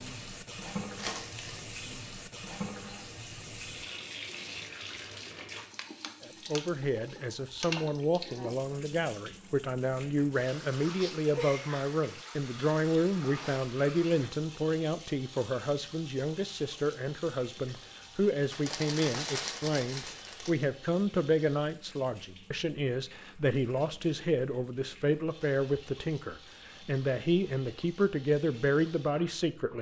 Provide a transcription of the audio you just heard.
overhead as if someone walking along the gallery, which I now knew ran immediately above my room. In the drawing room we found Lady Linton pouring out tea for her husband's youngest sister and her husband, who, as we came in, exclaimed, "We have come to beg a night's lodging. The question is that he lost his head over this fatal affair with the tinker, and that he and the keeper together buried the body secretly